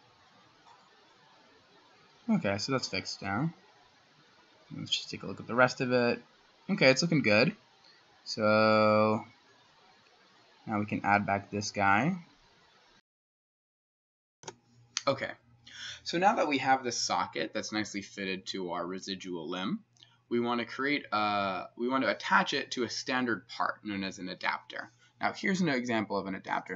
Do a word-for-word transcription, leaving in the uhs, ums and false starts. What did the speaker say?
Okay, so that's fixed now. Let's just take a look at the rest of it. Okay, it's looking good. So now we can add back this guy. Okay, so now that we have this socket that's nicely fitted to our residual limb, we want to create a, we want to attach it to a standard part known as an adapter. Now here's an example of an adapter.